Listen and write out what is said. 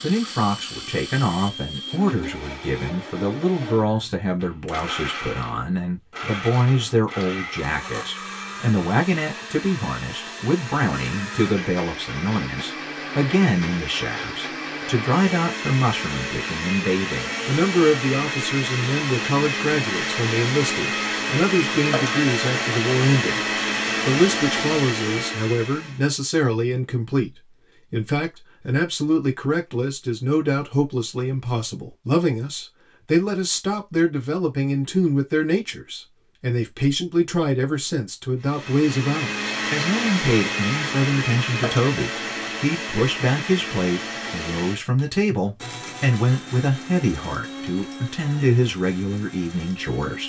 The new frocks were taken off and orders were given for the little girls to have their blouses put on and the boys their old jackets, and the wagonette to be harnessed with Brownie to the bailiff's annoyance, again in the shafts, to drive out for mushroom picking and bathing. A number of the officers and men were college graduates when they enlisted, and others gained degrees after the war ended. The list which follows is, however, necessarily incomplete. In fact, an absolutely correct list is no doubt hopelessly impossible. Loving us, they let us stop their developing in tune with their natures, and they've patiently tried ever since to adopt ways of ours. As Helen paid any further attention to Toby, he pushed back his plate, rose from the table, and went with a heavy heart to attend to his regular evening chores.